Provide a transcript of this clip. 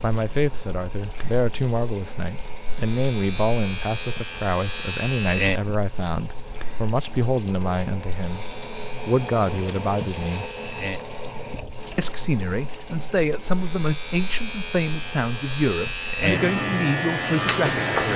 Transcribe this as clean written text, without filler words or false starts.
By my faith, said Arthur, there are 2 marvellous knights, and namely Balin passeth the prowess of any knight ever I found, for much beholden am I unto him. Would God he would abide with me. Scenery, and stay at some of the most ancient and famous towns of Europe, and are going to leave your photographic